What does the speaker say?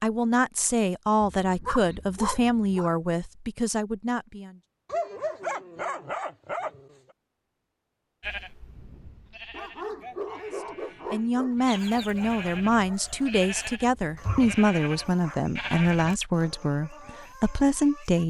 I will not say all that I could of the family you are with, because I would not be unjust. And young men never know their minds 2 days together. His mother was one of them, and her last words were, "A pleasant day."